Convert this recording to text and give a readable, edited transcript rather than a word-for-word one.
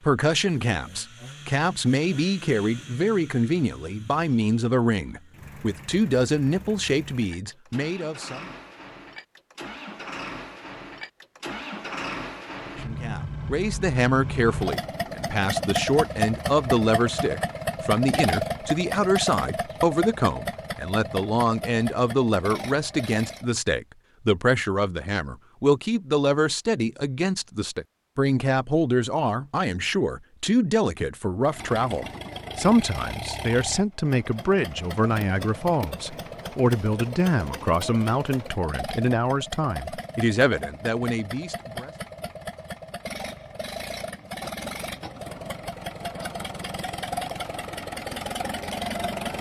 Percussion caps. Caps may be carried very conveniently by means of a ring, with 24 nipple-shaped beads made of some cap. Raise the hammer carefully and pass the short end of the lever stick from the inner to the outer side over the comb, and let the long end of the lever rest against the stake. The pressure of the hammer will keep the lever steady against the stick. Spring cap holders are, I am sure, too delicate for rough travel. Sometimes they are sent to make a bridge over Niagara Falls, or to build a dam across a mountain torrent in an hour's time. It is evident that when a beast